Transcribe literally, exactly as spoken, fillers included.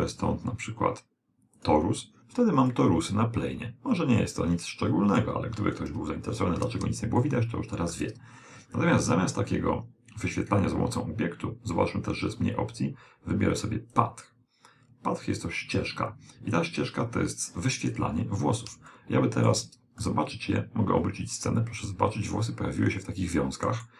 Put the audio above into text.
stąd na przykład torus, wtedy mam torusy na planie. Może nie jest to nic szczególnego, ale gdyby ktoś był zainteresowany, dlaczego nic nie było widać, to już teraz wie. Natomiast zamiast takiego wyświetlania za pomocą obiektu, zobaczmy też, że jest mniej opcji, wybierę sobie path. Path jest to ścieżka i ta ścieżka to jest wyświetlanie włosów. Ja by teraz zobaczyć je, mogę obrócić scenę, proszę zobaczyć, włosy pojawiły się w takich wiązkach.